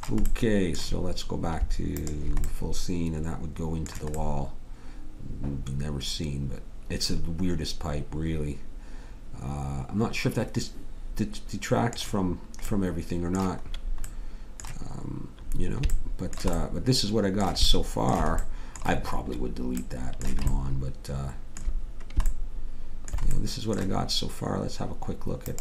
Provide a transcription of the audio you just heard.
Okay, so let's go back to full scene, and that would go into the wall. Never seen, but it's the weirdest pipe, really. I'm not sure if that detracts from everything or not, you know. But this is what I got so far. I probably would delete that later on, but you know, this is what I got so far. Let's have a quick look at